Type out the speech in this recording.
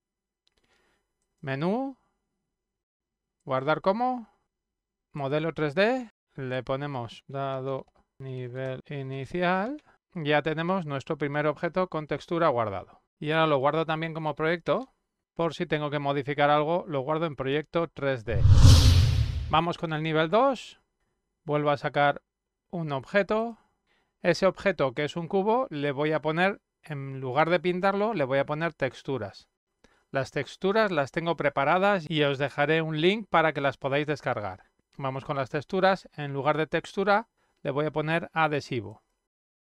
Menú. Guardar como. Modelo 3D. Le ponemos dado nivel inicial. Ya tenemos nuestro primer objeto con textura guardado. Y ahora lo guardo también como proyecto. Por si tengo que modificar algo, lo guardo en proyecto 3D. Vamos con el nivel 2. Vuelvo a sacar un objeto. Ese objeto, que es un cubo, le voy a poner, en lugar de pintarlo, le voy a poner texturas. Las texturas las tengo preparadas y os dejaré un link para que las podáis descargar. Vamos con las texturas. En lugar de textura, le voy a poner adhesivo.